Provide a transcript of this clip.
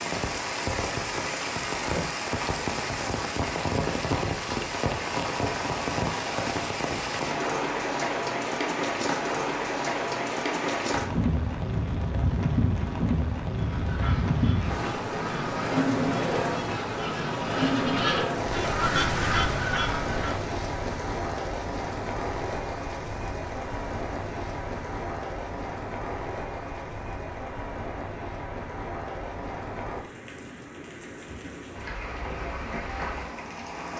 (no speech)